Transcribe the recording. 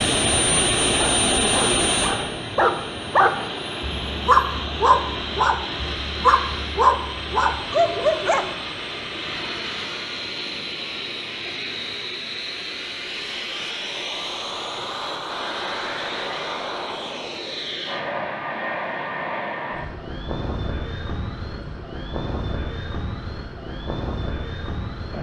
(no speech)